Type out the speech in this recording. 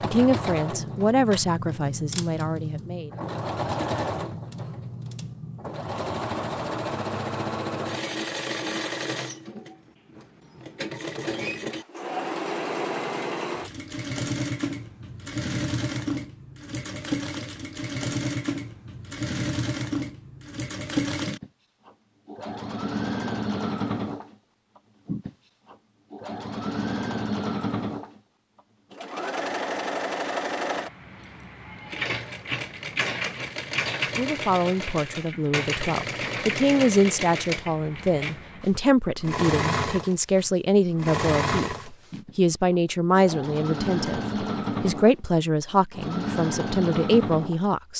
The King of France, whatever sacrifices he might already have made. The following portrait of Louis XII. The king is in stature tall and thin, and temperate in eating, taking scarcely anything but boiled beef. He is by nature miserly and retentive. His great pleasure is hawking. From September to April he hawks.